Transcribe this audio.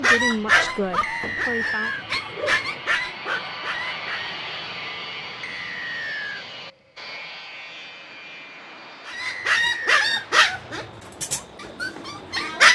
Didn't much good. Very fast.